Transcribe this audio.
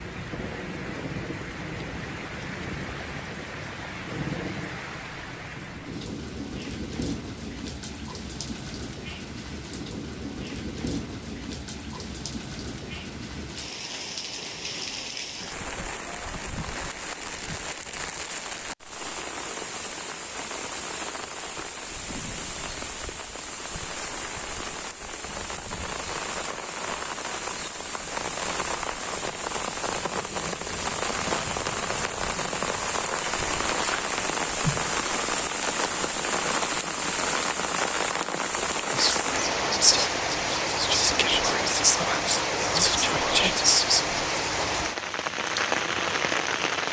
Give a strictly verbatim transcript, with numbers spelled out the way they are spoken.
Just get